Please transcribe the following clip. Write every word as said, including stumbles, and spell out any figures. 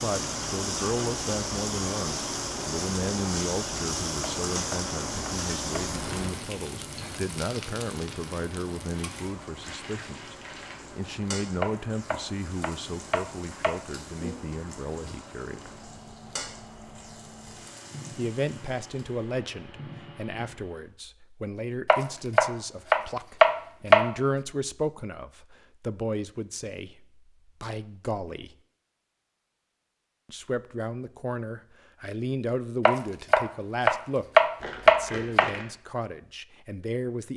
But, though the girl looked back more than once, the little man in the ulster who was so intent on picking his way between the puddles did not apparently provide her with any food for suspicions, and she made no attempt to see who was so carefully sheltered beneath the umbrella he carried. The event passed into a legend, and afterwards, when later instances of pluck and endurance were spoken of, the boys would say, "By golly." Swept round the corner, I leaned out of the window to take a last look at Sailor Ben's cottage, and there was the